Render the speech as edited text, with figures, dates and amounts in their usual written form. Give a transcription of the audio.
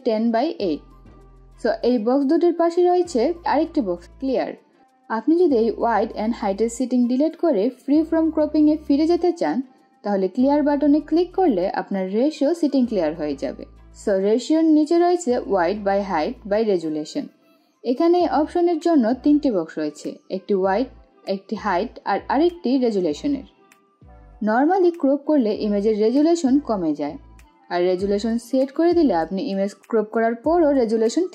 10/8। So এই box দুটির পাশে রয়েছে আরেকটি বক্স ক্লিয়ার। আপনি যদি এই ওয়াইড অ্যান্ড হাইটের সেটিং ডিলিট করে ফ্রি ফ্রম ক্রপিং এ ফিরে যেতে চান তাহলে ক্লিয়ার বাটনে ক্লিক করলে আপনার রেশিও সেটিং ক্লিয়ার হয়ে যাবে। সো রেশিওর নিচে রয়েছে wide by height by resolution. এখানে অপশনের জন্য 3টি বক্স রয়েছে, একটি ওয়াইড, একটি হাইট আর আরেকটি রেজুলেশনের। নর্মালি ক্রপ করলে ইমেজের রেজুলেশন কমে যায়, আর রেজুলেশন সেট করে দিলে আপনি ইমেজ ক্রপ করার পরও রেজুলেশন